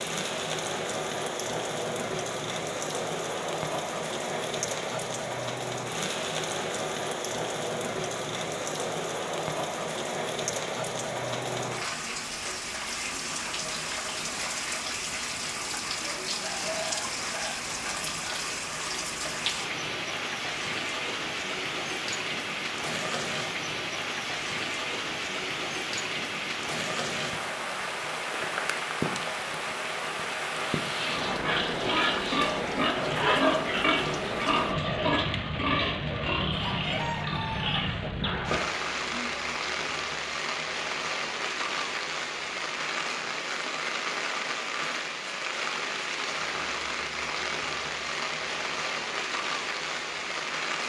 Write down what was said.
(no speech)